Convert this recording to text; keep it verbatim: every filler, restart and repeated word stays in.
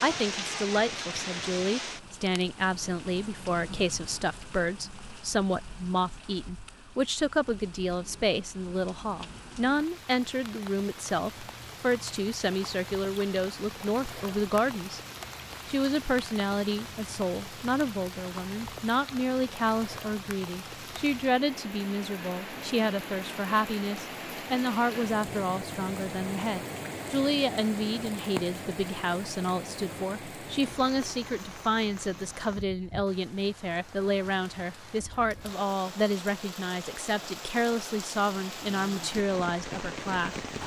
I think it's delightful, said Julie, standing absently before a case of stuffed birds, somewhat moth-eaten, which took up a good deal of space in the little hall. None entered the room itself, for its two semicircular windows looked north over the gardens. She was a personality, a soul, not a vulgar woman, not merely callous or greedy. She dreaded to be miserable. She had a thirst for happiness, and the heart was after all stronger than the head. Julia envied and hated the big house and all it stood for. She flung a secret defiance at this coveted and elegant Mayfair that lay around her, this heart of all that is recognized, accepted, carelessly sovereign in our materialized upper class.